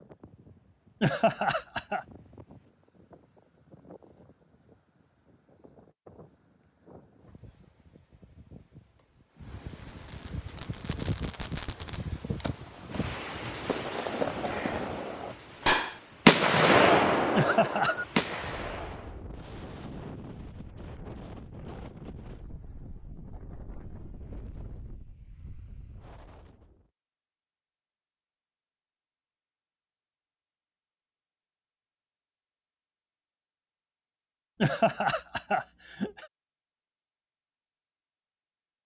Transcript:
(no speech)